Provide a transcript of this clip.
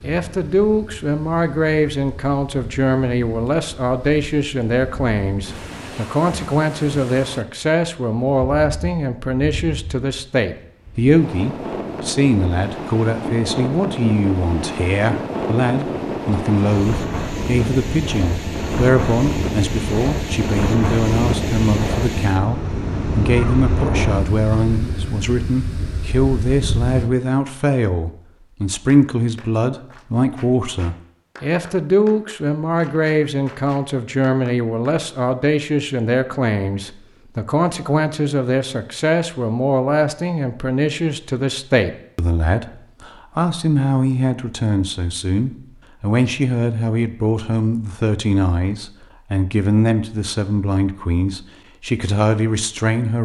If the Dukes and Margraves and Counts of Germany were less audacious in their claims, the consequences of their success were more lasting and pernicious to the state. The yogi, seeing the lad, called out fiercely, "What do you want here?" The lad, nothing loath, gave her the pigeon, whereupon, as before, she bade him go and ask her mother for the cow, and gave him a potsherd whereon was written, "Kill this lad without fail, and sprinkle his blood like water." If the Dukes and Margraves and Counts of Germany were less audacious in their claims, the consequences of their success were more lasting and pernicious to the state. The lad asked him how he had returned so soon, and when she heard how he had brought home the 13 eyes, and given them to the 7 blind queens, she could hardly restrain her